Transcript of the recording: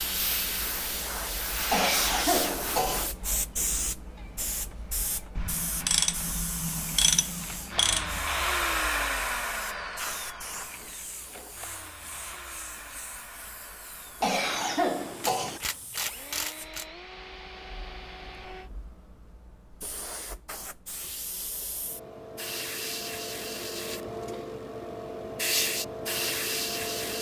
(no speech)